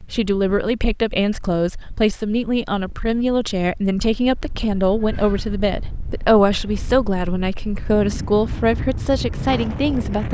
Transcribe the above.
She deliberately picked up Anne's clothes, placed them neatly on a prim yellow chair, and then taking up the candle, went over to the bed. "But oh, I shall be so glad when I can go to school, for I've heard such exciting things about